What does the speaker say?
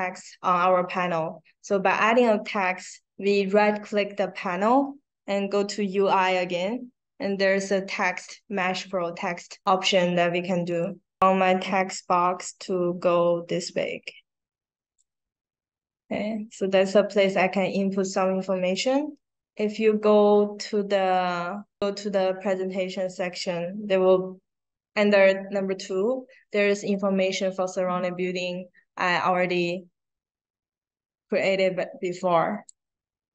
text on our panel. So by adding a text, we right-click the panel and go to UI again. And there's a text Mesh Pro text option that we can do. On my text box to go this big. Okay, so that's a place I can input some information. If you go to the presentation section, there will, under number 2, there is information for surrounding building I already created before.